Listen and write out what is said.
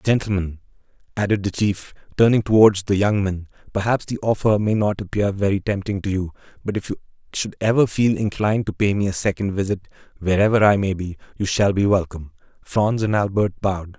"Gentlemen," added the chief, turning towards the young men, "perhaps the offer may not appear very tempting to you, but if you should ever feel inclined to pay me a second visit, wherever I may be, you shall be welcome." Franz and Albert bowed.